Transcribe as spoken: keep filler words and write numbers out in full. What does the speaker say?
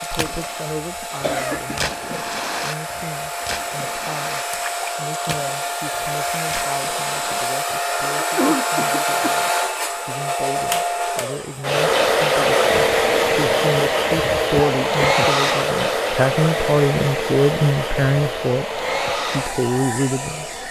Protest and over I anything in the car. Anything else, he's committing a thousand to the rest of spiritual giving bathing, other ignorance into the truth authority into the government, packing the party and forward and preparing for it, he totally rooted them.